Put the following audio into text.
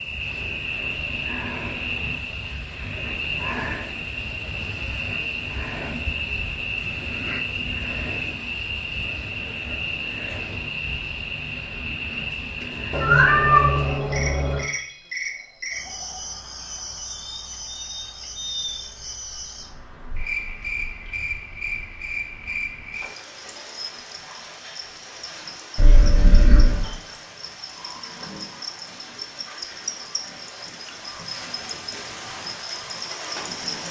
(no speech)